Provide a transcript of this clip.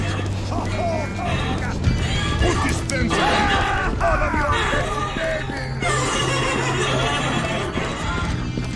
(no speech)